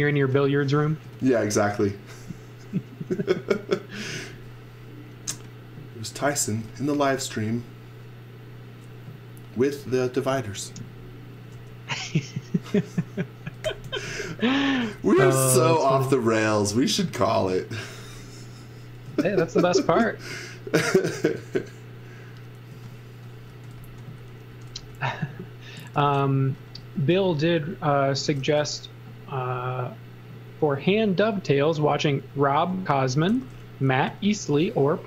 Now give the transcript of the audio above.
You're in your billiards room? Yeah, exactly. It was Tyson in the live stream with the dividers. We're so off the rails. We should call it. Hey, that's the best part. Bill did suggest for hand dovetails watching Rob Cosman, Matt Eastley, or